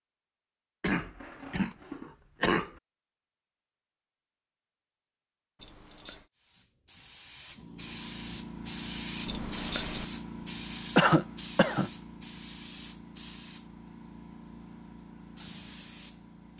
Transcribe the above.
(no speech)